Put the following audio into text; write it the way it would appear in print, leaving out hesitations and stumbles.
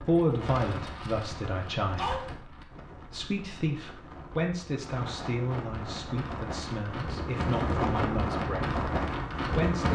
Forward violet, thus did I chime. Sweet thief, whence didst thou steal thy sweet that smells, if not from my mother's breath? Whence